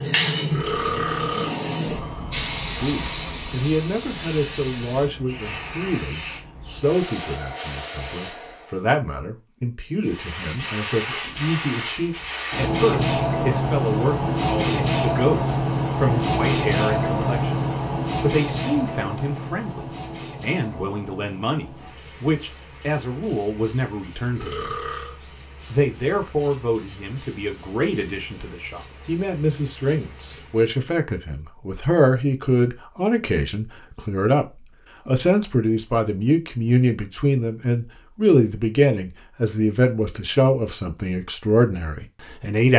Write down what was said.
Ooh. And he had never had it so largely and freely, so supernaturally simple, for that matter, imputed to him as of easy achievement. At first, his fellow workmen called him the Ghost, from his white hair and complexion, but they soon found him friendly and willing to lend money, which, as a rule, was never returned to him. They therefore voted him to be a great addition to the shop. He met Mrs. Strings, which affected him. With her he could, on occasion, clear it up. A sense produced by the mute communion between them, and really the beginning, as the event was to show, of something extraordinary. An 8